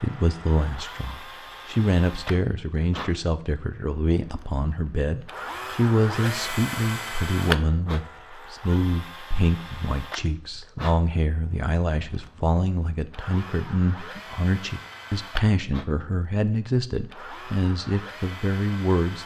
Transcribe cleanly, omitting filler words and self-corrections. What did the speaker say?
It was the last straw. She ran upstairs, arranged herself decoratively upon her bed. She was a sweetly pretty woman with smooth, pink and white cheeks, long hair, the eyelashes falling like a tiny curtain on her cheek. His passion for her hadn't existed, as if the very words